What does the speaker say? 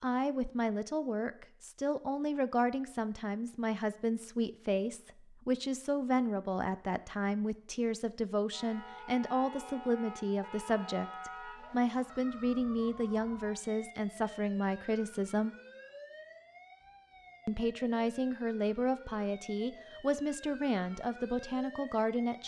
I, with my little work, still only regarding sometimes my husband's sweet face, which is so venerable at that time with tears of devotion and all the sublimity of the subject, my husband reading me the young verses and suffering my criticism, and patronizing her labor of piety was Mr. Rand of the Botanical Garden at